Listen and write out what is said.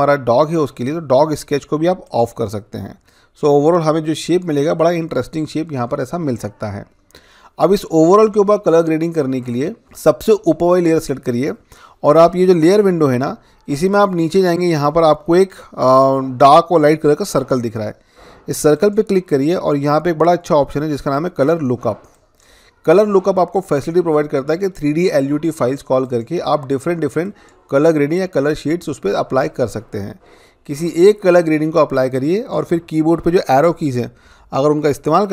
हमारा डॉग है उसके लिए, तो डॉग स्केच को भी आप ऑफ कर सकते हैं। सो ओवरऑल हमें जो शेप मिलेगा बड़ा इंटरेस्टिंग शेप यहाँ पर ऐसा मिल सकता है। अब इस ओवरऑल के ऊपर कलर ग्रेडिंग करने के लिए सबसे ऊपर वाली लेयर सेलेक्ट करिए और आप ये जो लेयर विंडो है ना, इसी में आप नीचे जाएंगे, यहाँ पर आपको एक डार्क और लाइट कलर का सर्कल दिख रहा है। इस सर्कल पे क्लिक करिए और यहाँ पे एक बड़ा अच्छा ऑप्शन है जिसका नाम है कलर लुकअप। कलर लुकअप आपको फैसिलिटी प्रोवाइड करता है कि 3D LUT फाइल्स कॉल करके आप डिफरेंट कलर ग्रेडिंग या कलर शेड्स उस पर अप्लाई कर सकते हैं। किसी एक कलर ग्रेडिंग को अप्लाई करिए और फिर कीबोर्ड पे जो एरो कीज़ हैं अगर उनका इस्तेमाल